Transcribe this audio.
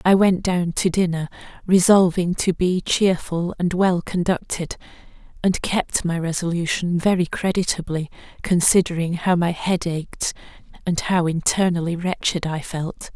I went down to dinner, resolving to be cheerful and well conducted, and kept my resolution very creditably, considering how my head ached and how internally wretched I felt.